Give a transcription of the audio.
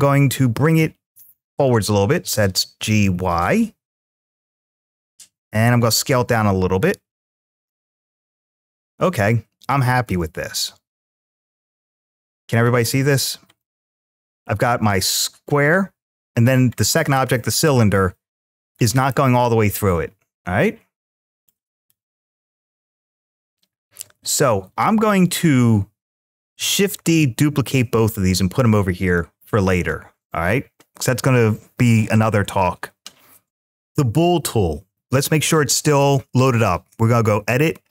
going to bring it forwards a little bit. So that's GY. And I'm going to scale it down a little bit. Okay, I'm happy with this. Can everybody see this? I've got my square, and then the second object, the cylinder, is not going all the way through it. All right? So I'm going to Shift-D, duplicate both of these and put them over here for later. All right? So that's going to be another talk. The bool tool. Let's make sure it's still loaded up. We're going to go Edit,